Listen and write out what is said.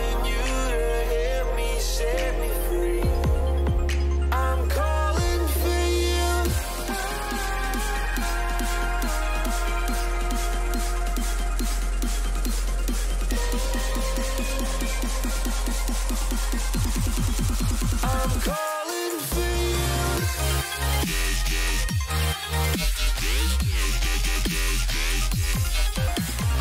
(no speech)